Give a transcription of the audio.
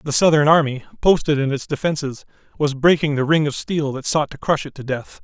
The Southern Army, posted in its defenses, was breaking the ring of steel that sought to crush it to death.